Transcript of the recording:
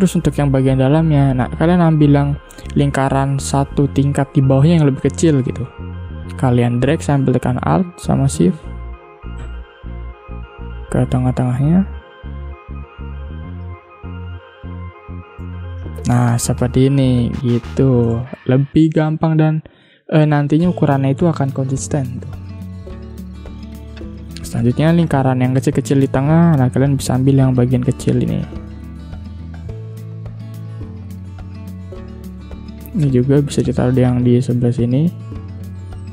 Terus untuk yang bagian dalamnya, nah kalian ambil yang lingkaran satu tingkat di bawahnya yang lebih kecil gitu. Kalian drag sambil tekan Alt sama Shift ke tengah-tengahnya. Nah seperti ini gitu, lebih gampang dan nantinya ukurannya itu akan konsisten tuh. Selanjutnya lingkaran yang kecil-kecil di tengah, nah kalian bisa ambil yang bagian kecil ini. Ini juga bisa ditaruh yang di sebelah sini.